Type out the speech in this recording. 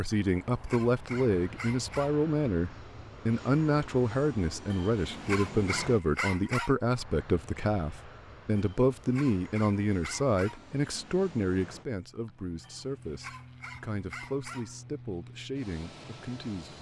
proceeding up the left leg in a spiral manner. An unnatural hardness and reddish would have been discovered on the upper aspect of the calf, and above the knee and on the inner side, an extraordinary expanse of bruised surface, a kind of closely stippled shading of contused